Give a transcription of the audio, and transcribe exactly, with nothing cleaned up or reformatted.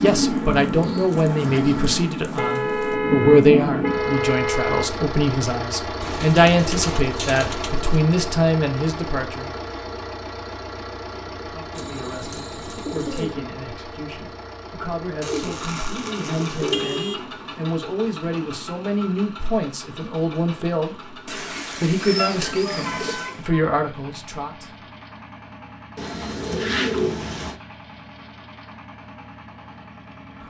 Yes, but I don't know when they may be proceeded on, or where they are, rejoined Traddles, opening his eyes, and I anticipate that, between this time and his departure, will be arrested, or taken in execution. The cobbler had so completely hemmed him in, and was always ready with so many new points if an old one failed, that he could not escape from us. For your articles, Trot.